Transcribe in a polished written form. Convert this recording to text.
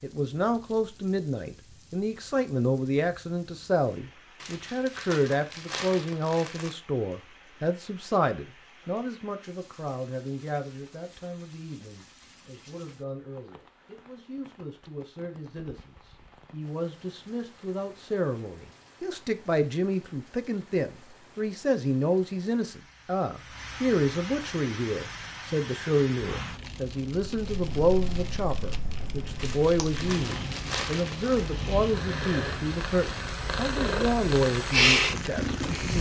It was now close to midnight, and the excitement over the accident to Sally, which had occurred after the closing hour for the store, had subsided, not as much of a crowd having gathered at that time of the evening as would have done earlier. It was useless to assert his innocence. He was dismissed without ceremony. He'll stick by Jimmy through thick and thin, for he says he knows he's innocent. Ah, here is a butchery here, said the Chourineur, as he listened to the blows of the chopper, which the boy was using, and observed the quarters of beef through the curtain. How does law loyalty reach the test?